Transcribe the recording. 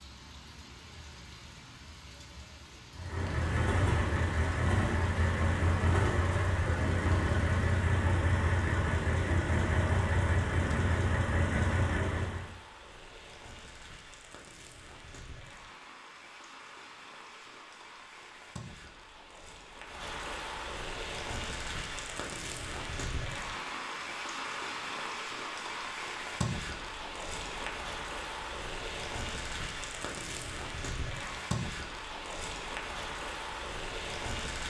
(no speech)